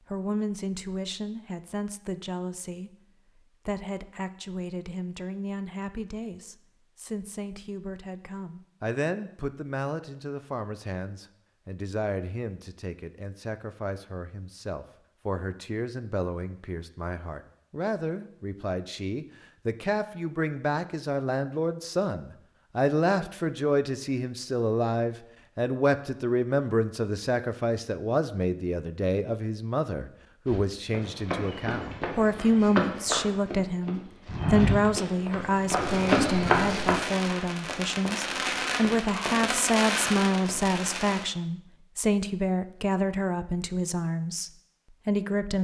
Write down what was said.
Her woman's intuition had sensed the jealousy that had actuated him during the unhappy days since St. Hubert had come. I then put the mallet into the farmer's hands and desired him to take it and sacrifice her himself, for her tears and bellowing pierced my heart. Rather, replied she, the calf you bring back is our landlord's son. I laughed for joy to see him still alive, and wept at the remembrance of the sacrifice that was made the other day of his mother, who was changed into a cow. For a few moments she looked at him, then drowsily her eyes closed and her head fell forward on the cushions, and with a half-sad smile of satisfaction, St. Hubert gathered her up into his arms, and he gripped